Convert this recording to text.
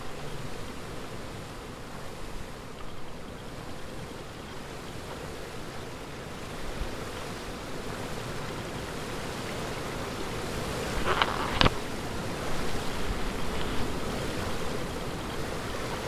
(no speech)